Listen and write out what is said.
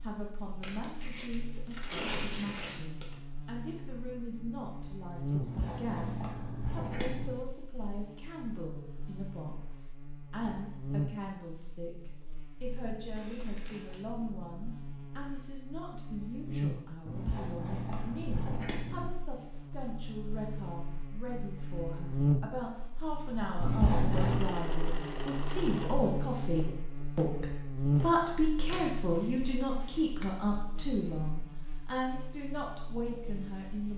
Have upon the mantelpiece a quilted mattress, and if the room is not lighted by gas, have also a supply of candles in a box, and a candlestick. If her journey has been a long one, and it is not the usual hour for your next meal, have a substantial repast ready for her about half an hour after her arrival, with tea or coffee. But be careful you do not keep her up too long, and do not waken her in the